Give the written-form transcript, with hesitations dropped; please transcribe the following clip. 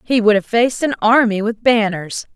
he would have faced an army with banners.